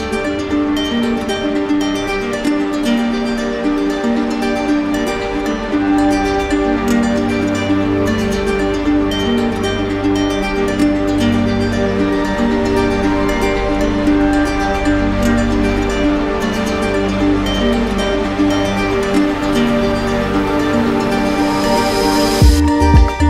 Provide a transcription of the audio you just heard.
(no speech)